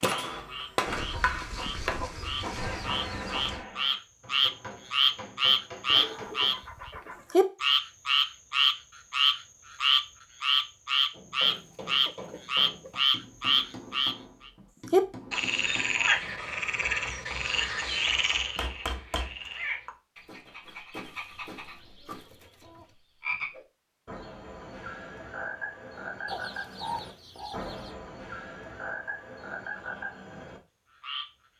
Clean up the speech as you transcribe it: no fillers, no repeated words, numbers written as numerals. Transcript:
(no speech)